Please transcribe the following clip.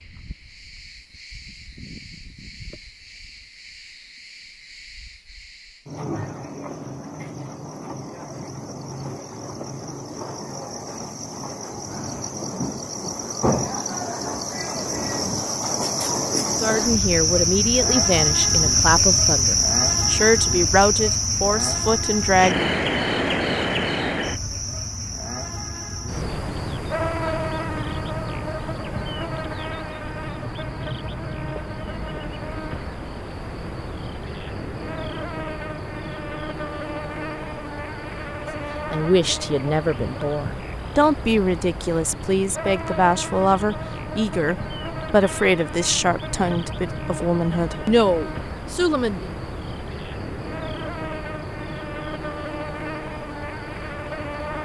Garden here would immediately vanish in a clap of thunder, sure to be routed, horse, foot, and dragged. And wished he had never been born. "Don't be ridiculous, please," begged the bashful lover, eager, but afraid of this sharp-tongued bit of womanhood. "No, Suleiman."